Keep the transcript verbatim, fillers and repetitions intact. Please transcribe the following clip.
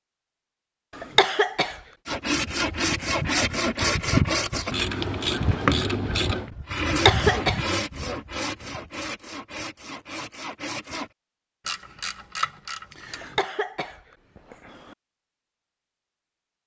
(no speech)